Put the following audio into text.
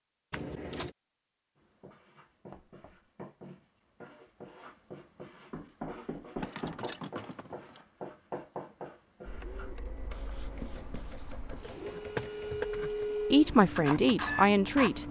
Eat, my friend, eat, I entreat.